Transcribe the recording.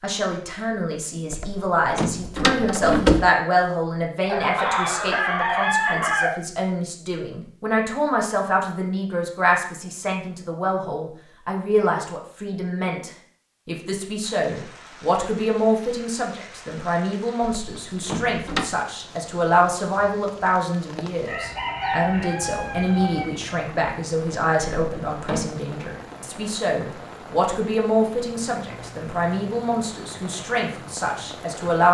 I shall eternally see his evil eyes as he threw himself into that well-hole in a vain effort to escape from the consequences of his own misdoing. When I tore myself out of the Negro's grasp as he sank into the well-hole, I realized what freedom meant. If this be so, what could be a more fitting subject than primeval monsters whose strength was such as to allow a survival of thousands of years? Adam did so, and immediately shrank back as though his eyes had opened on pressing danger. If this be so, what could be a more fitting subject than primeval monsters whose strength was such as to allow